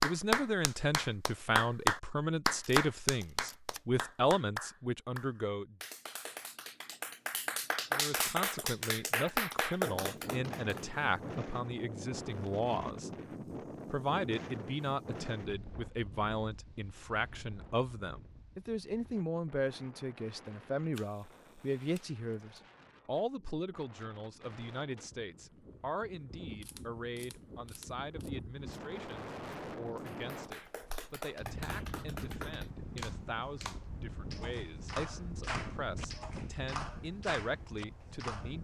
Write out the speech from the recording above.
It was never their intention to found a permanent state of things, with elements which undergo. There is consequently nothing criminal in an attack upon the existing laws, provided it be not attended with a violent infraction of them. If there is anything more embarrassing to a guest than a family row, we have yet to hear of it. All the political journals of the United States are indeed arrayed on the side of the administration or against it, but they attack and defend in 1,000 different ways. License of the press tend indirectly to the main